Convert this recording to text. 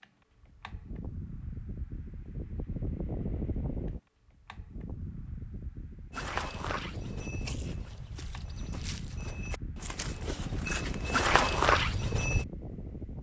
(no speech)